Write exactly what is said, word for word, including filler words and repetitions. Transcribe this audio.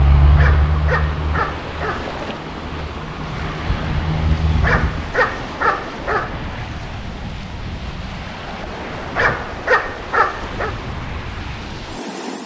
(no speech)